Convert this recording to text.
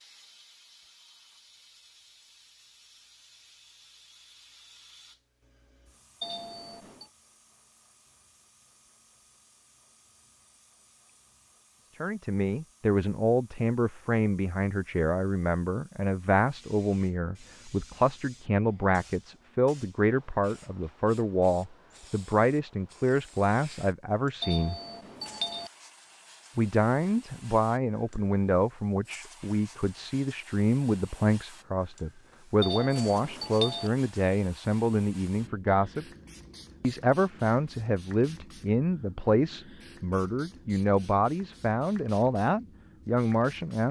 Turning to me, there was an old tambour frame behind her chair, I remember, and a vast oval mirror with clustered candle brackets filled the greater part of the further wall, the brightest and clearest glass I've ever seen. We dined by an open window from which we could see the stream with the planks across it, where the women washed clothes during the day and assembled in the evening for gossip. These ever found to have lived in the place murdered, bodies found and all that? Young Martian asked.